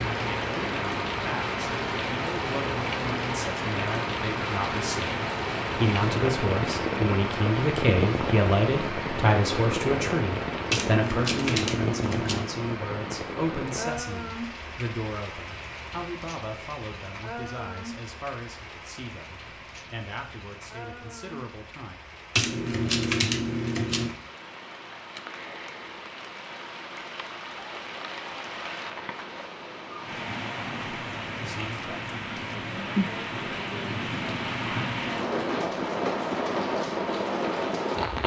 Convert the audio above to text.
in such a manner that they could not be seen. He mounted his horse, and when he came to the cave, he alighted, tied his horse to a tree, then approaching the entrance and pronouncing the words, "Open, Sesame!" the door opened. Ali Baba followed them with his eyes as far as he could see them, and afterwards stayed a considerable time.